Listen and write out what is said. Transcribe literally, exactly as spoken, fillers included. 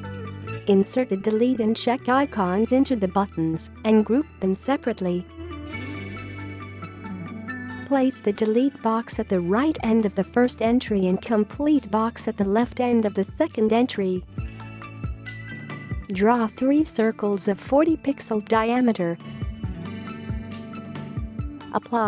Insert the delete and check icons into the buttons and group them separately. Place the delete box at the right end of the first entry and complete box at the left end of the second entry. Draw three circles of forty pixel diameter. Apply